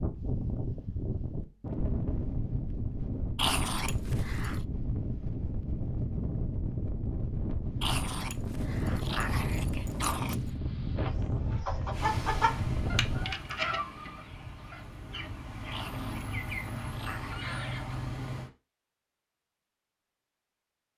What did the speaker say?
(no speech)